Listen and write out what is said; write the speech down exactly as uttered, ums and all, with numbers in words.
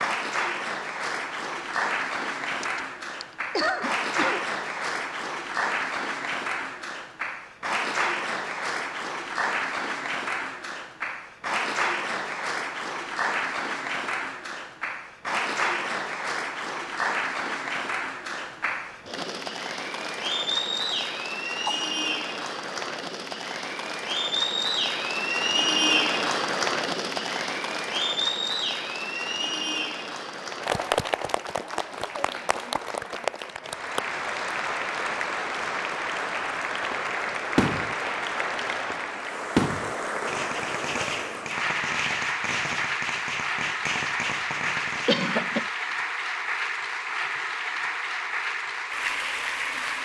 (no speech)